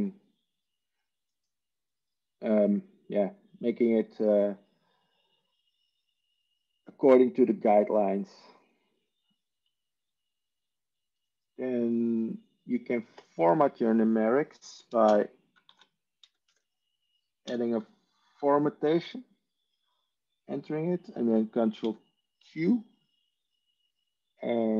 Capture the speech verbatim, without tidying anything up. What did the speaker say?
um, yeah, making it uh, according to the guidelines. Then you can format your numerics by adding a formattation, entering it, and then Control Q. And